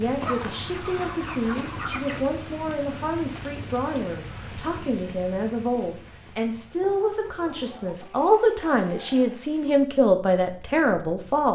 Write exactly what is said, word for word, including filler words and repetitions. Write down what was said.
Yet with the shifting of the scene she was once more in the Harley Street drawing room, talking to him as of old, and still with a consciousness all the time that she had seen him killed by that terrible fall.